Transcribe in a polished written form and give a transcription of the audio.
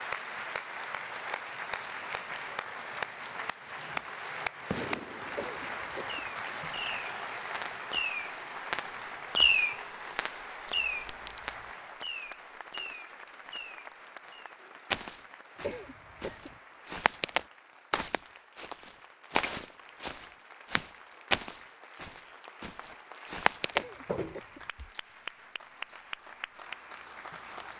(no speech)